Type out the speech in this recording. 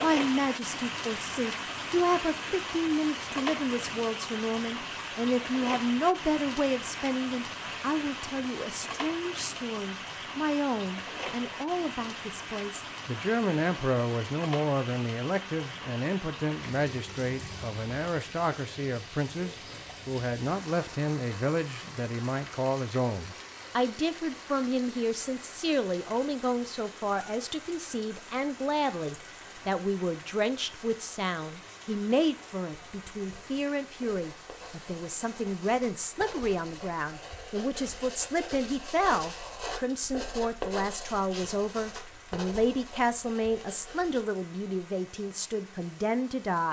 My majesty, forsooth! You have but 15 minutes to live in this world, Sir Norman, and if you have no better way of spending it, I will tell you a strange story, my own, and all about this place. The German emperor was no more than the elective and impotent magistrate of an aristocracy of princes who had not left him a village that he might call his own. I differed from him here sincerely, only going so far as to concede, and gladly, that we were drenched with sound. He made for it between fear and fury, but there was something red and slippery on the ground, in which his foot slipped and he fell. Crimson Court, the last trial was over, and Lady Castlemaine, a slender little beauty of 18, stood condemned to die.